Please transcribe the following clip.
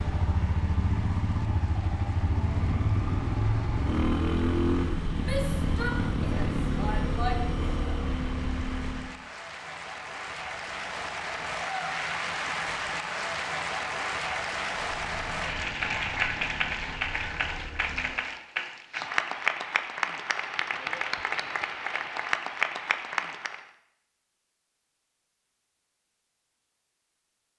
(no speech)